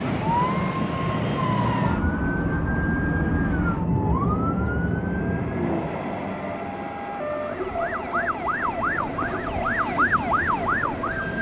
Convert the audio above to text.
(no speech)